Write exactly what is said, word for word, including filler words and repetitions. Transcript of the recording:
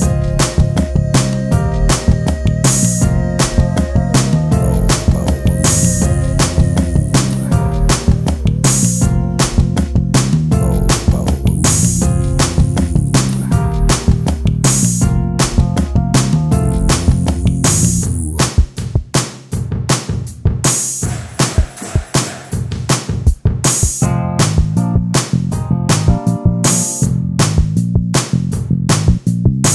(no speech)